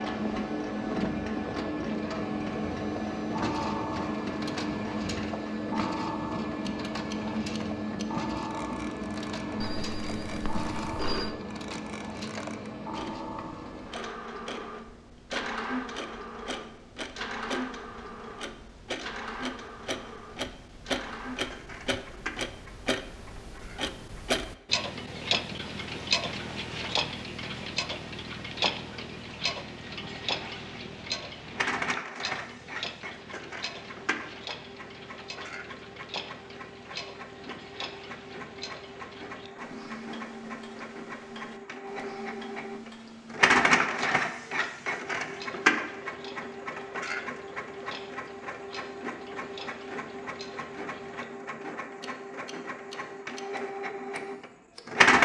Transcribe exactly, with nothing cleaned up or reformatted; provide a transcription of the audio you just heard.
(no speech)